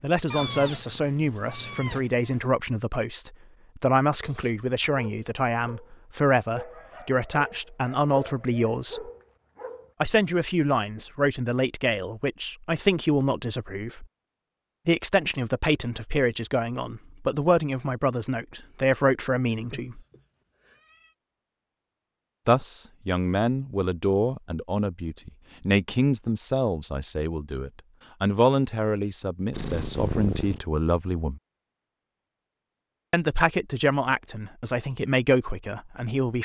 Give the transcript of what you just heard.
The letters on service are so numerous from 3 days' interruption of the post that I must conclude with assuring you that I am, forever, your attached and unalterably yours. I send you a few lines wrote in the late gale, which I think you will not disapprove. The extension of the patent of peerage is going on, but the wording of my brother's note they have wrote for a meaning to. Thus young men will adore and honour beauty, nay kings themselves, I say, will do it, and voluntarily submit their sovereignty to a lovely woman. Send the packet to General Acton, as I think it may go quicker, and he will be